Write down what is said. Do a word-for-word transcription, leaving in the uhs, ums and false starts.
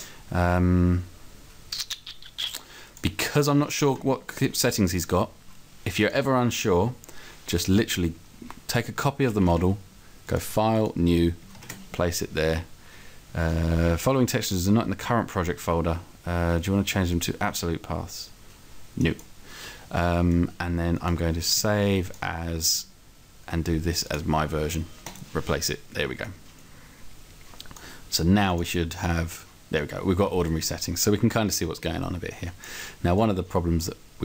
Um, because I'm not sure what clip settings he's got, if you're ever unsure, just literally take a copy of the model, go File, New, place it there. Uh, following textures are not in the current project folder. Uh, do you want to change them to absolute paths? No. Um, and then I'm going to save as and do this as my version. Replace it. There we go. So now we should have, there we go, we've got ordinary settings, so we can kind of see what's going on a bit here. Now, one of the problems that